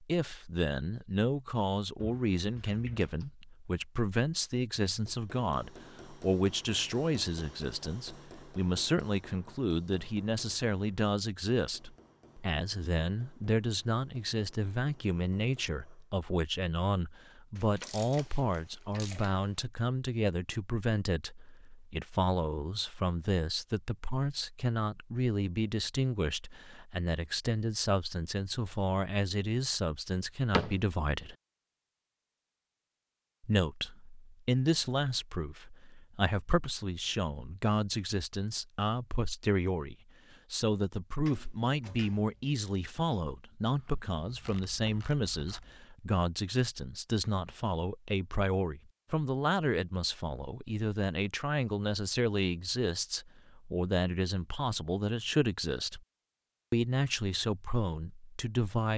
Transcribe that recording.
If, then, no cause or reason can be given which prevents the existence of God, or which destroys his existence, we must certainly conclude that he necessarily does exist. As, then, there does not exist a vacuum in nature, of which anon, but all parts are bound to come together to prevent it, it follows from this that the parts cannot really be distinguished, and that extended substance, insofar as it is substance, cannot be divided. Note: in this last proof, I have purposely shown God's existence a posteriori, so that the proof might be more easily followed, not because, from the same premises, God's existence does not follow a priori. From the latter it must follow either that a triangle necessarily exists, or that it is impossible that it should exist. We are naturally so prone to divide